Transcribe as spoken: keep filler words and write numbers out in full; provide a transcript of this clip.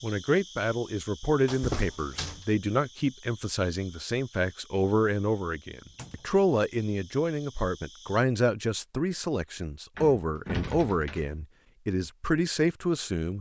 When a great battle is reported in the papers, they do not keep emphasizing the same facts over and over again. Victrola in the adjoining apartment grinds out just three selections over and over again. It is pretty safe to assume